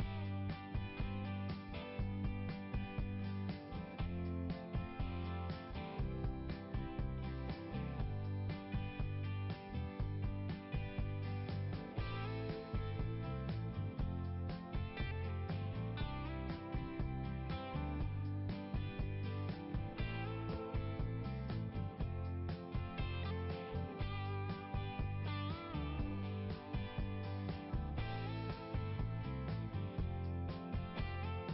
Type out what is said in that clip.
(no speech)